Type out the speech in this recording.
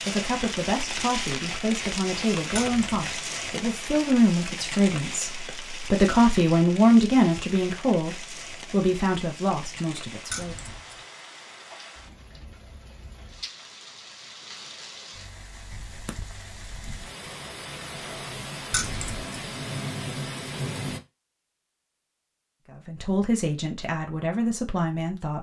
If a cup of the best coffee be placed upon a table boiling hot, it will fill the room with its fragrance. But the coffee, when warmed again after being cold, will be found to have lost most of its flavor. And told his agent to add whatever the supply man thought